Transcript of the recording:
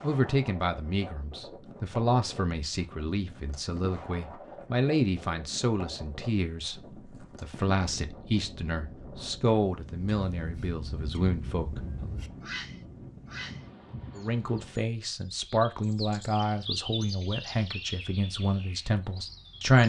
Overtaken by the megrims, the philosopher may seek relief in soliloquy. My lady finds solace in tears. The flaccid Easterner scold at the millinery bills of his womenfolk. A wrinkled face and sparkling black eyes was holding a wet handkerchief against one of his temples, trying